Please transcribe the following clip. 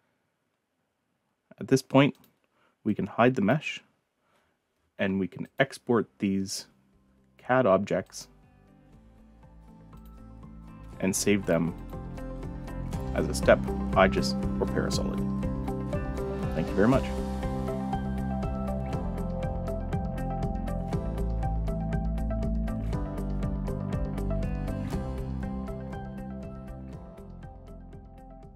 At this point, we can hide the mesh, and we can export these CAD objects and save them as a step, IGES, or Parasolid. Thank you very much.